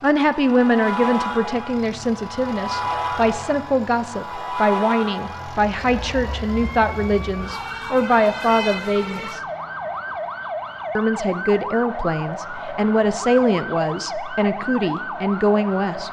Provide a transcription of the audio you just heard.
Unhappy women are given to protecting their sensitiveness by cynical gossip, by whining, by high church and New Thought religions, or by a fog of vagueness. Germans had good aeroplanes, and what a salient was, and a cootie, and going west.